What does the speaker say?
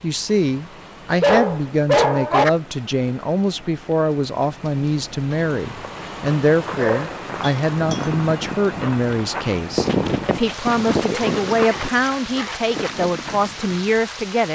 You see, I had begun to make love to Jane almost before I was off my knees to Mary, and therefore I had not been much hurt in Mary's case. If he promised to take away £1, he'd take it, though it cost him years to get it.